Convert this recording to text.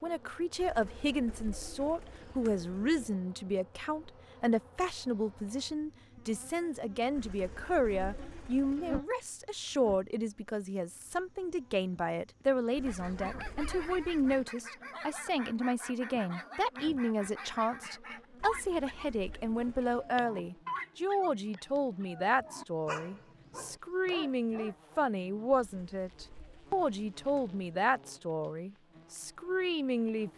When a creature of Higginson's sort, who has risen to be a count and a fashionable position, descends again to be a courier, you may rest assured it is because he has something to gain by it. There were ladies on deck, and to avoid being noticed, I sank into my seat again. That evening, as it chanced, Elsie had a headache and went below early. Georgie told me that story. Screamingly funny, wasn't it? Georgie told me that story. Screamingly